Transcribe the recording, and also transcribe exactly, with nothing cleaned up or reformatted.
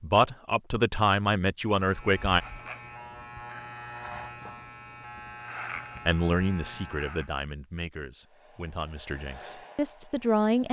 But up to the time I met you on Earthquake Island and learning the secret of the diamond makers, went on Mister Jenks. Just the drawing